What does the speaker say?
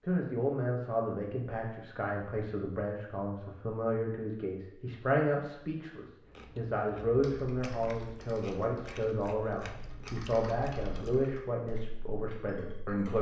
As soon as the old man saw the vacant patch of sky in place of the branch column so familiar to his gaze, he sprang up speechless. His eyes rose from their hollows till the white showed all around. He fell back, and a bluish whiteness overspread it.